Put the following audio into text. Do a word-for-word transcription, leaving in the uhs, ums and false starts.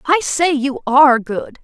I say you are good.